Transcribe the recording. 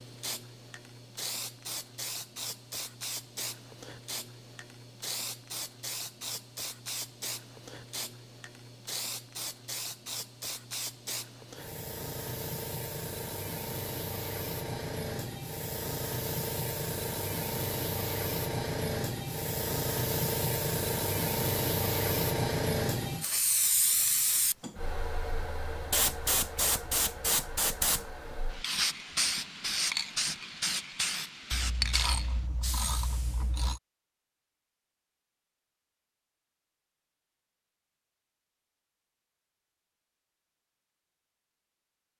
(no speech)